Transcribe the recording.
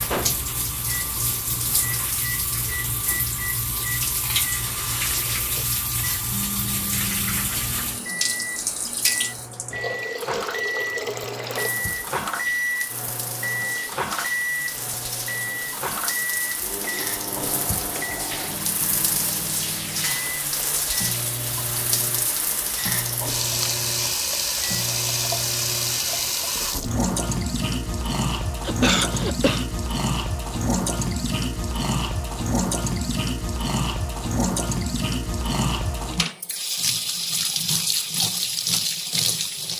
(no speech)